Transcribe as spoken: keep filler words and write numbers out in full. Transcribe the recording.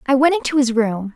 I went into his room.